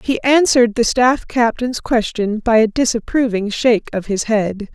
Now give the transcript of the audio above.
He answered the staff captain's question by a disapproving shake of his head.